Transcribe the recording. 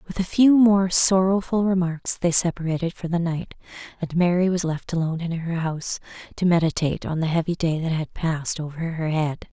With a few more sorrowful remarks, they separated for the night, and Mary was left alone in her house to meditate on the heavy day that had passed over her head.